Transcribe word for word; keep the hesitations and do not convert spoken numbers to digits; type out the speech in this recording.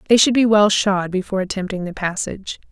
They should be well shod before attempting the passage.